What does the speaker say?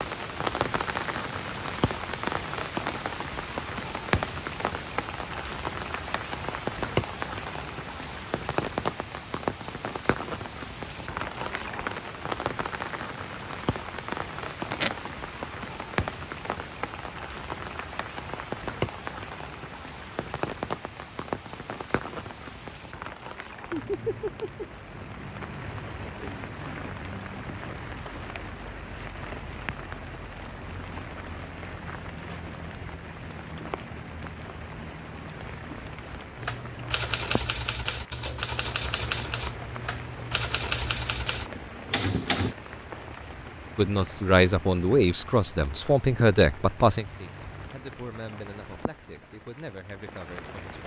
Could not rise upon the waves, crossed them, swamping her deck, but passing safely. Had the poor man been an apoplectic, he could never have recovered from his